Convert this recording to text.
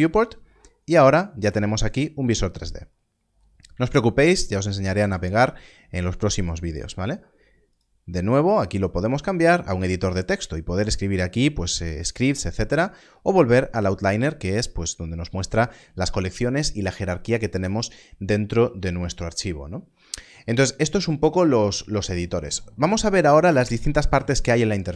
Viewport y ahora ya tenemos aquí un visor 3D. No os preocupéis, ya os enseñaré a navegar en los próximos vídeos, ¿vale? De nuevo, aquí lo podemos cambiar a un editor de texto y poder escribir aquí pues scripts, etcétera, o volver al outliner, que es pues donde nos muestra las colecciones y la jerarquía que tenemos dentro de nuestro archivo, ¿no? Entonces, esto es un poco los editores. Vamos a ver ahora las distintas partes que hay en la interfaz.